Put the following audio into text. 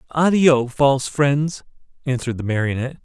"Adio, false friends," answered the Marionette.